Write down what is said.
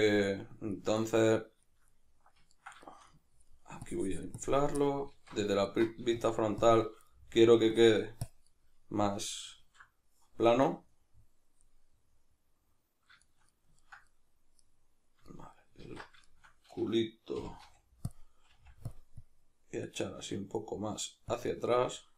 Entonces aquí voy a inflarlo. Desde la vista frontal quiero que quede más plano. Vale, el culito voy a echar así un poco más hacia atrás.